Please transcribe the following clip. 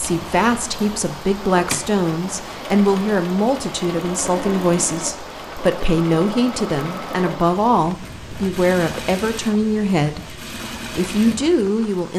see vast heaps of big black stones, and will hear a multitude of insulting voices, but pay no heed to them, and above all, beware of ever turning your head. If you do, you will